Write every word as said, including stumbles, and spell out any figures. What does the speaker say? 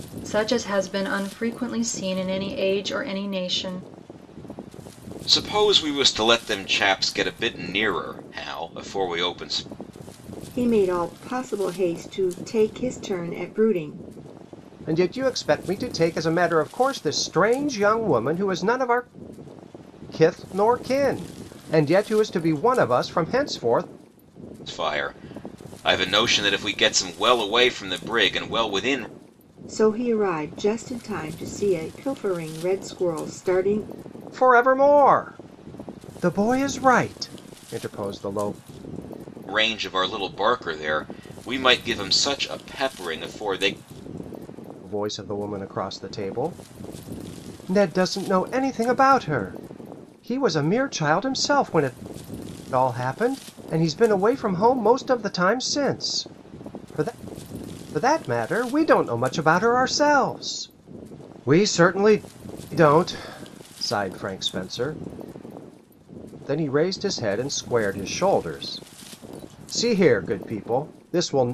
such as has been unfrequently seen in any age or any nation. Suppose we was to let them chaps get a bit nearer, Hal, before we opens. He made all possible haste to take his turn at brooding. And yet you expect me to take as a matter of course this strange young woman who is none of our kith nor kin, and yet who is to be one of us from henceforth. Fire. I've a notion that if we get them well away from the brig and well within... So he arrived just in time to see a pilfering red squirrel starting... Forevermore! The boy is right, interposed the low range of our little barker there. We might give him such a peppering afore they... Voice of the woman across the table. Ned doesn't know anything about her. He was a mere child himself when it all happened, and he's been away from home most of the time since. For that, for that matter, we don't know much about her ourselves. We certainly don't, sighed Frank Spencer. Then he raised his head and squared his shoulders. See here, good people, this will